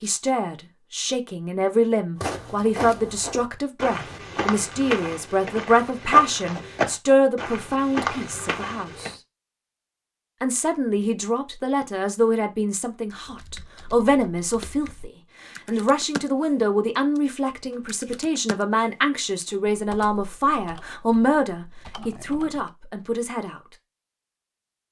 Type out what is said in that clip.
He stared, shaking in every limb, while he felt the destructive breath, the mysterious breath, the breath of passion, stir the profound peace of the house. And suddenly he dropped the letter as though it had been something hot, or venomous, or filthy, and rushing to the window with the unreflecting precipitation of a man anxious to raise an alarm of fire or murder, he threw it up and put his head out.